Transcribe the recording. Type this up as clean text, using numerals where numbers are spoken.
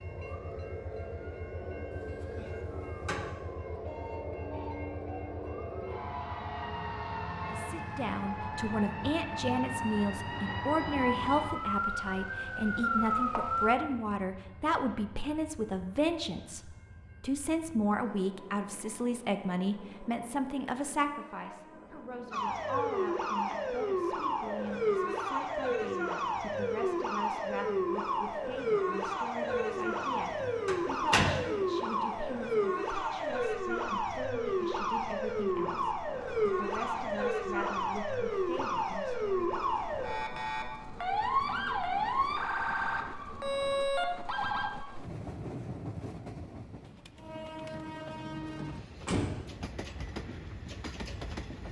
Down to one of Aunt Janet's meals in ordinary health and appetite and eat nothing but bread and water, that would be penance with a vengeance. 2 cents more a week out of Cicely's egg money meant something of a sacrifice. Her Rosa was all out in that boat of sweet William as a sight by daylight, but the rest of us rather looked with favor on the storyteller's idea. We felt sure that she would do penance as picturesquely and thoroughly as she did everything else. The rest of us rather looked with favor on the story.